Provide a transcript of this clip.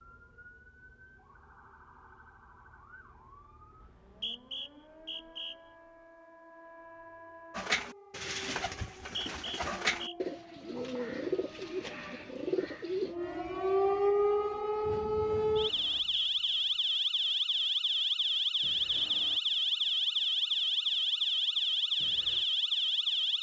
(no speech)